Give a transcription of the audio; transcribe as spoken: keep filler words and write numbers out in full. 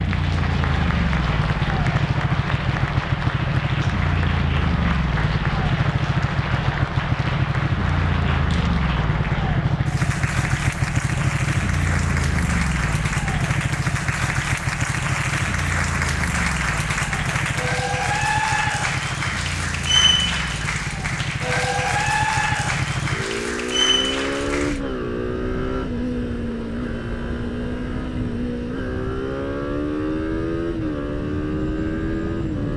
(no speech)